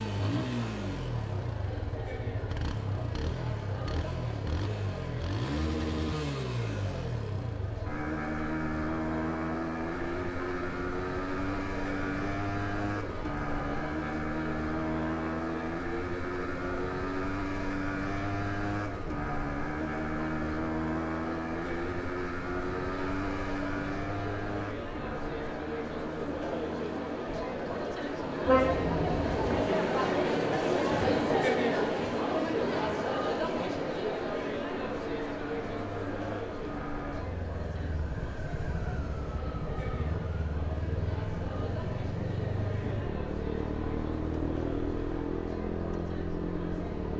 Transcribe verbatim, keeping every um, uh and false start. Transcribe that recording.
(no speech)